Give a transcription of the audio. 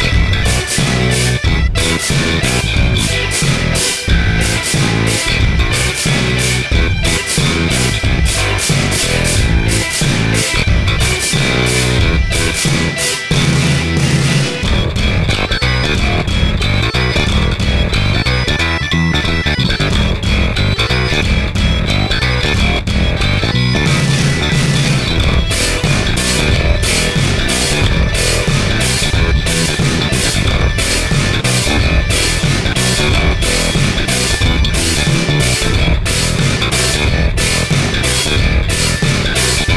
(no speech)